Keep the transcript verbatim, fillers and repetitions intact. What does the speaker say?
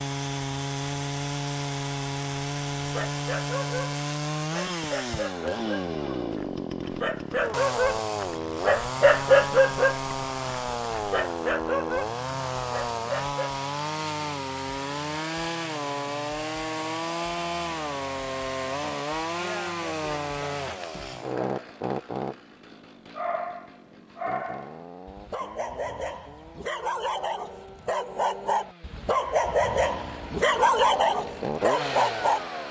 (no speech)